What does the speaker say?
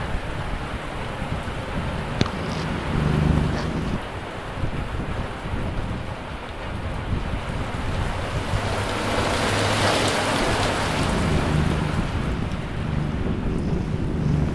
(no speech)